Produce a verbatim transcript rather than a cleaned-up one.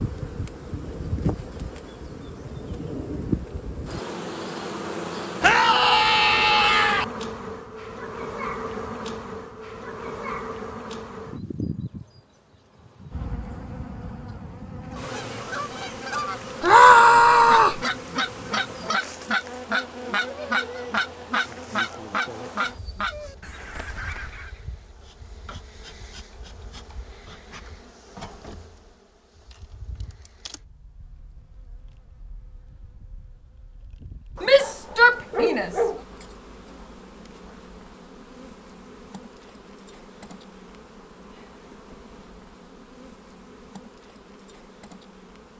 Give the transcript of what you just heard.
Mister Penis!